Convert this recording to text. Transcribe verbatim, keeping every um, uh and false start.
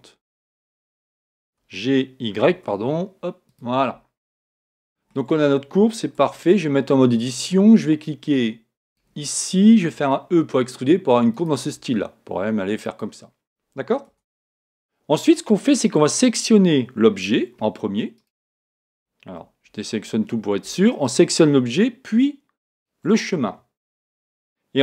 G, Y, pardon. Hop, voilà. Donc on a notre courbe, c'est parfait. Je vais mettre en mode édition. Je vais cliquer ici. Je vais faire un E pour extruder pour avoir une courbe dans ce style-là. On pourrait même aller faire comme ça. D'accord? Ensuite, ce qu'on fait, c'est qu'on va sélectionner l'objet en premier. Alors, je désélectionne tout pour être sûr. On sélectionne l'objet, puis le chemin. Et